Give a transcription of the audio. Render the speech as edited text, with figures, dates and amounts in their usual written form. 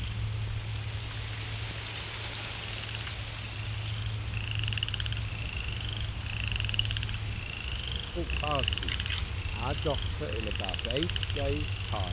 Party. Our doctor in about 8 days' time.